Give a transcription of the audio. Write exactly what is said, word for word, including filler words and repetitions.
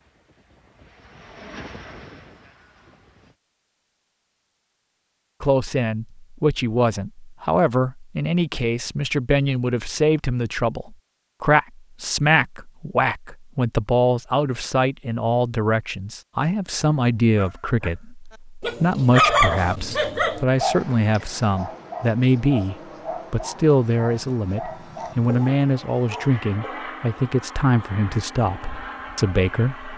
close in, which he wasn't. However, in any case, Mister Benyon would have saved him the trouble. Crack, smack, whack went the balls out of sight in all directions. I have some idea of cricket. Not much, perhaps, but I certainly have some. That may be, but still there is a limit, and when a man is always drinking, I think it's time for him to stop. It's a baker.